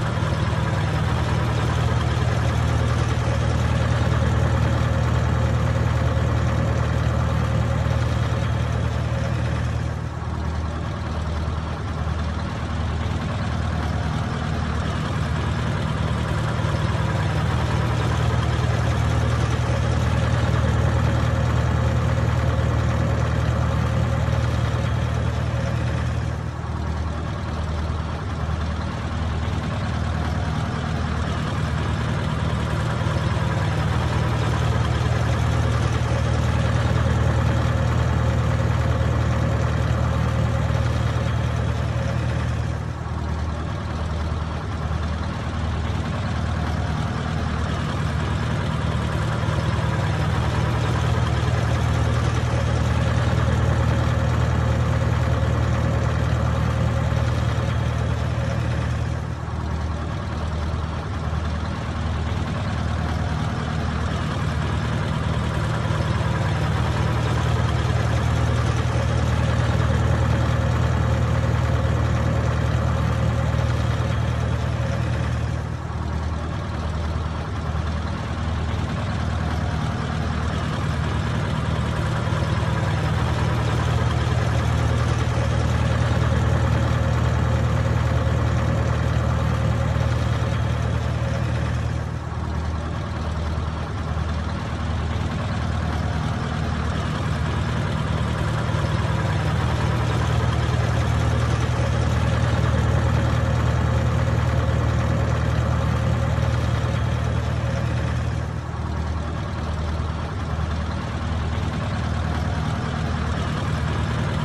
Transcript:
(no speech)